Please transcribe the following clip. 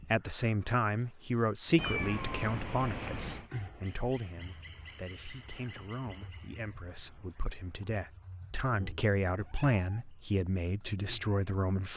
At the same time, he wrote secretly to Count Boniface, and told him that if he came to Rome, the Empress would put him to death. Time to carry out a plan he had made to destroy the Roman